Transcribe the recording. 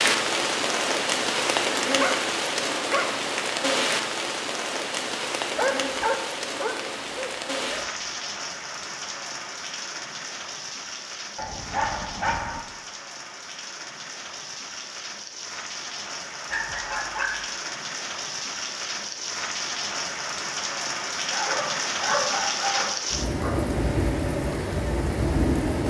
(no speech)